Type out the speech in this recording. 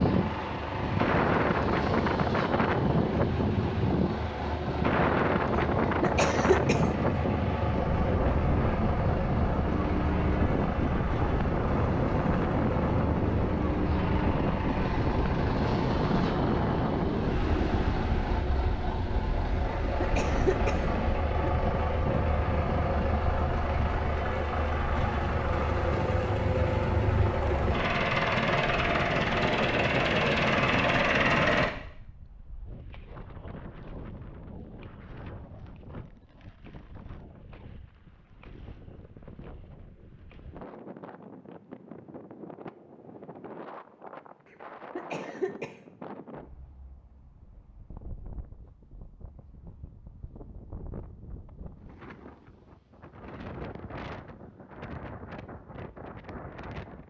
(no speech)